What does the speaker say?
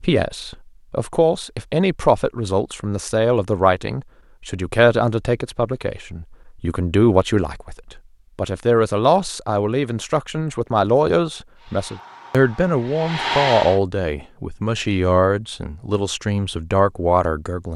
P.S. Of course, if any profit results from the sale of the writing, should you care to undertake its publication, you can do what you like with it. But if there is a loss, I will leave instructions with my lawyers. Message. There had been a warm thaw all day, with mushy yards and little streams of dark water gurgling